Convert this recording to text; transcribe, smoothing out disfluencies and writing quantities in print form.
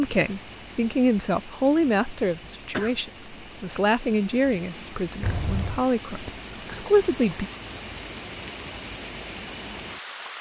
king, thinking himself wholly master of the situation, was laughing and jeering at his prisoners when Polychrome, exquisitely